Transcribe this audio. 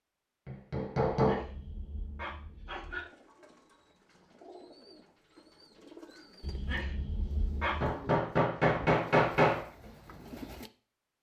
(no speech)